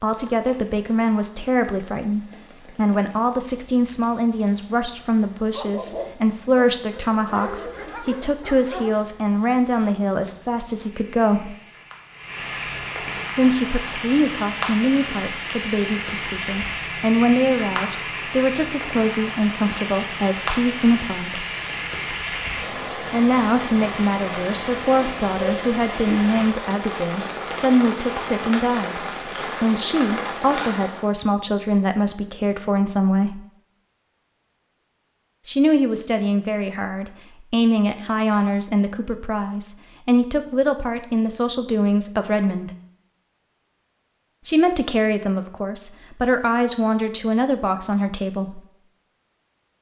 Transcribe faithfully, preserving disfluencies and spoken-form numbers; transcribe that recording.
Altogether, the baker man was terribly frightened, and when all the sixteen small Indians rushed from the bushes and flourished their tomahawks, he took to his heels and ran down the hill as fast as he could go. Then she put three new cots in the new part for the babies to sleep in, and when they arrived, they were just as cozy and comfortable as peas in a pod. And now, to make the matter worse, her fourth daughter, who had been named Abigail, suddenly took sick and died. And she also had four small children that must be cared for in some way. She knew he was studying very hard, aiming at high honors and the Cooper Prize, and he took little part in the social doings of Redmond. She meant to carry them, of course, but her eyes wandered to another box on her table.